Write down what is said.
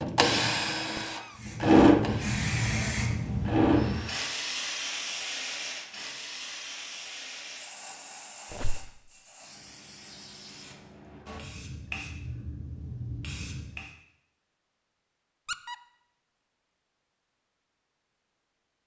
(no speech)